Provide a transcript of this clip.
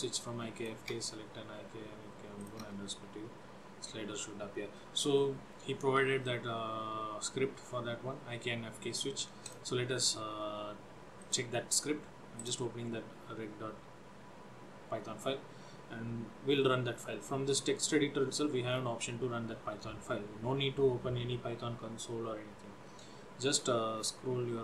Stitch from IKFK, select an IK, and respective slider should appear. So he provided that script for that one, IK and FK switch. So let us check that script. I'm just opening that reg.python file, and we'll run that file. From this text editor itself, we have an option to run that Python file. No need to open any Python console or anything. Just scroll your